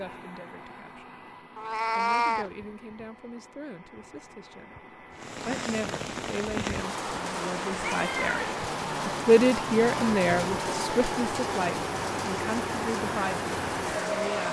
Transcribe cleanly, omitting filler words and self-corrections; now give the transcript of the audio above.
endeavored to capture. And long ago even came down from his throne to assist his general. But never did they lay hands on the lovely Sky Fairy, who flitted here and there with the swiftness of light and comfortably divided